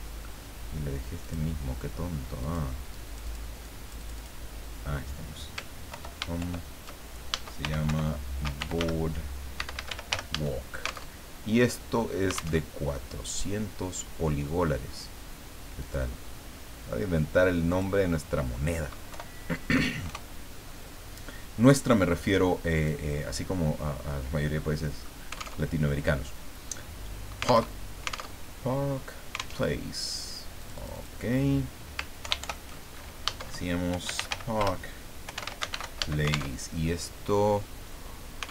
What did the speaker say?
Y le dejé este mismo, qué tonto. Ahí estamos. Se llama Boardwalk. Y esto es de 400 oligolares. ¿Qué tal? Voy a inventar el nombre de nuestra moneda. Nuestra me refiero, así como a la mayoría de países latinoamericanos. Park Place. Ok. Hacíamos Park Place. Y esto